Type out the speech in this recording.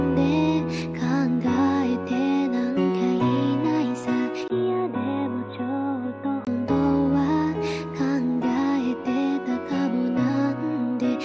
(no speech)